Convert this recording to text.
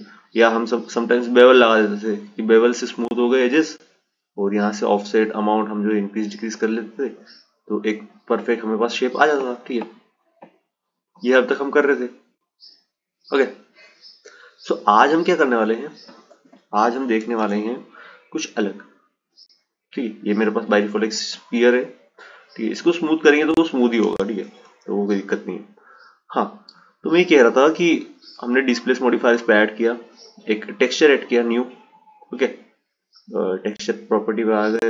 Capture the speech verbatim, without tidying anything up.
या हम सब समटाइम्स बेवल लगा देते थे कि बेवल से स्मूथ हो गए एजेस, और यहाँ से ऑफसेट अमाउंट हम जो इंक्रीज डिक्रीज कर लेते थे, तो एक परफेक्ट हमारे पास शेप आ जाता था। ठीक है, ये अब तक हम कर रहे थे। ओके, सो आज हम क्या करने वाले हैं, आज हम देखने वाले हैं कुछ अलग। ठीक है, ये मेरे पास बाय डिफॉल्ट एक स्फीयर है। ठीक है, इसको स्मूथ करेंगे तो वो स्मूथ ही होगा। ठीक है, तो वो कोई दिक्कत नहीं है। हाँ, तो मैं ये कह रहा था कि हमने डिस्प्लेस मॉडिफायर्स पे ऐड किया, एक टेक्सचर ऐड किया न्यू। ओके, टेक्सचर प्रॉपर्टी पे आ गए,